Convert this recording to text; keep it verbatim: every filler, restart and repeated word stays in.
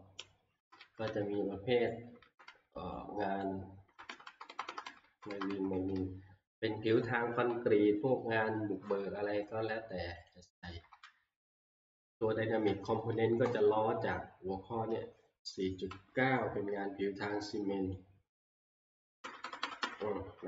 ก็จะมีประเภทงานไม่มีไม่มีเป็นผิวทางคอนกรีตพวกงานบุกเบิกอะไรก็แล้วแต่จะใส่ตัว Dynamic Component ก็จะล้อจากหัวข้อเนี่ย สี่จุดเก้า เป็นงานผิวทางซีเมนต์